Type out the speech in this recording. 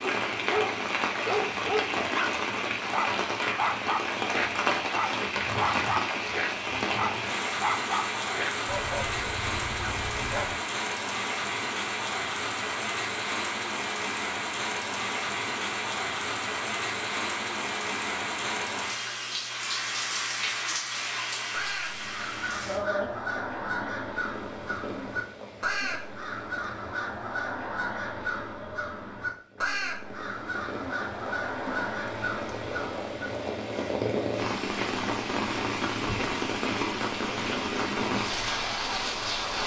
(no speech)